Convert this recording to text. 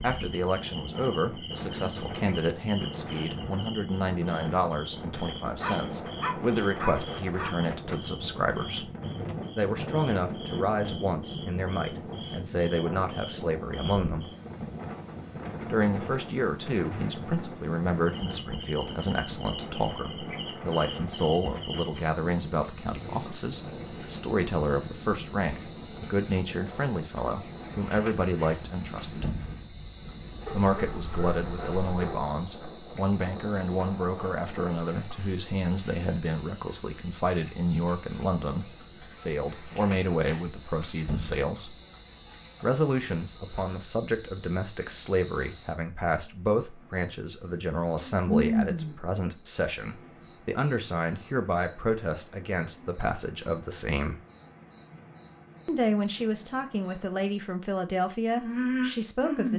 After the election was over, the successful candidate handed Speed $199.25 with the request that he return it to the subscribers. They were strong enough to rise once in their might and say they would not have slavery among them. During the first year or two, he's principally remembered in Springfield as an excellent talker, the life and soul of the little gatherings about the county offices, a storyteller of the first rank, a good-natured, friendly fellow whom everybody liked and trusted. The market was glutted with Illinois bonds, one banker and one broker after another, to whose hands they had been recklessly confided in New York and London, failed or made away with the proceeds of sales. Resolutions upon the subject of domestic slavery having passed both branches of the General Assembly at its present session, the undersigned hereby protest against the passage of the same. One day when she was talking with the lady from Philadelphia, she spoke of the